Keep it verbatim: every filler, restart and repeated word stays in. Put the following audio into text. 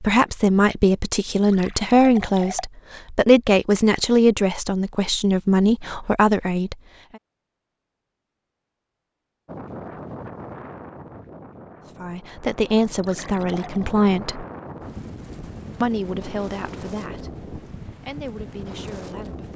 Perhaps there might be a particular note to her enclosed, but Lydgate was naturally addressed on the question of money or other aid. That the answer was thoroughly compliant. Money would have held out for that, and there would have been a surer ladder before